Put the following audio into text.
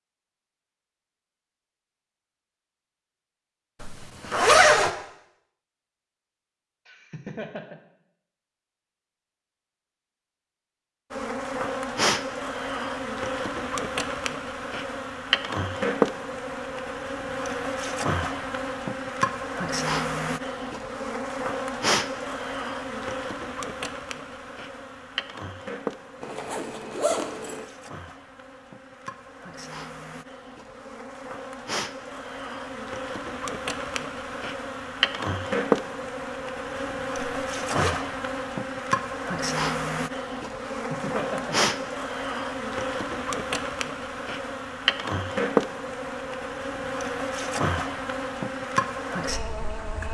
(no speech)